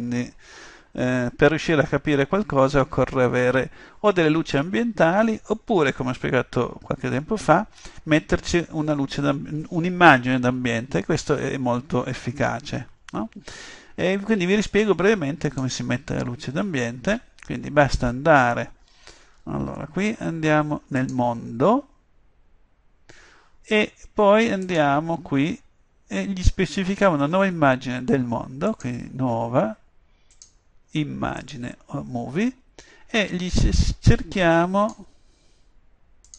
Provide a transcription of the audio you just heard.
Quindi per riuscire a capire qualcosa occorre avere o delle luci ambientali oppure, come ho spiegato qualche tempo fa, metterci un'immagine d'ambiente, e questo è molto efficace, no? E quindi vi rispiego brevemente come si mette la luce d'ambiente. Quindi basta andare, allora qui andiamo nel mondo e poi andiamo qui e gli specifichiamo una nuova immagine del mondo, quindi nuova immagine o movie, e gli cerchiamo